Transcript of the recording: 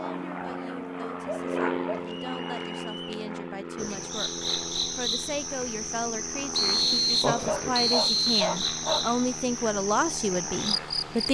but you notice the sun. Don't let yourself be injured by too much work. For the sake of your fellow creatures, keep yourself as quiet as you can. Only think what a loss you would be.